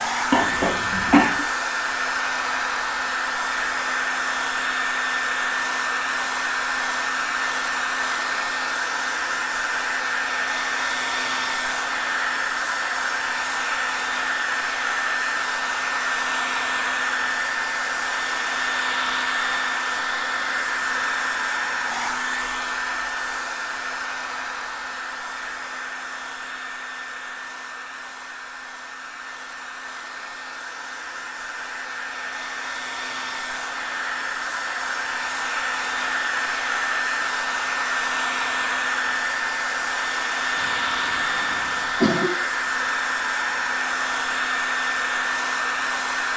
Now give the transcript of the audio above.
(no speech)